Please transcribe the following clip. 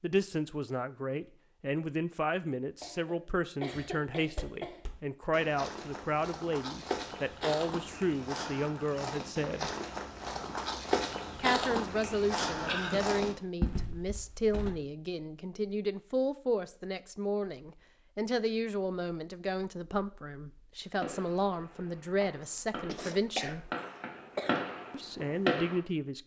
The distance was not great, and within 5 minutes several persons returned hastily, and cried out to the crowd of ladies that all was true which the young girl had said. Catherine's resolution of endeavouring to meet Miss Tilney again continued in full force the next morning, until the usual moment of going to the pump-room. She felt some alarm from the dread of a second prevention, and the dignity of his